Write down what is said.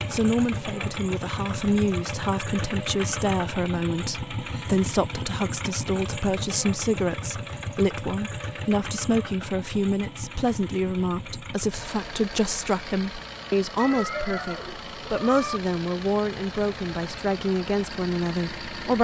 Sir Norman favoured him with a half amused, half contemptuous stare for a moment, then stopped at a huckster's stall to purchase some cigarettes, lit one, and after smoking for a few minutes, pleasantly remarked, as if the fact had just struck him: "He's almost perfect, but most of them were worn and broken by striking against one another, or by